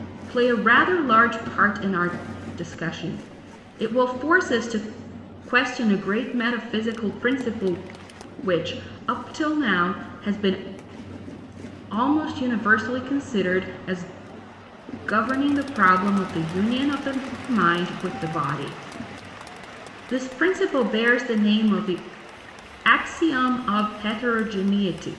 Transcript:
play a rather large part in our discussion. It will force us to question a great metaphysical principle which, up till now, has been almost universally considered as governing the problem of the union of the mind with the body. This principle bears the name of the axiom of heterogeneity.